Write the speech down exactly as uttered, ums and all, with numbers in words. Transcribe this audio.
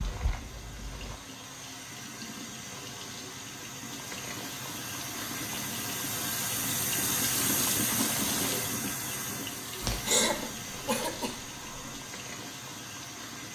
(no speech)